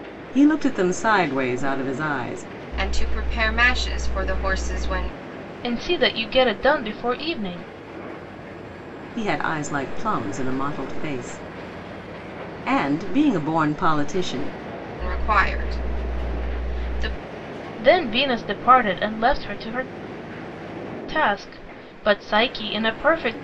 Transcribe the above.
He looked at them sideways out of his eyes. And to prepare mashes for the horses when... And see that you get it done before evening. He had eyes like plums in a mottled face. And, being a born politician... Required. Then Venus departed and left her to her task. But Psyche, in a perfect